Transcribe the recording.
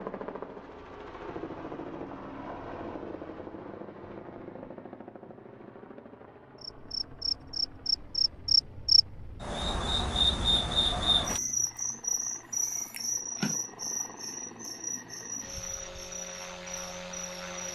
(no speech)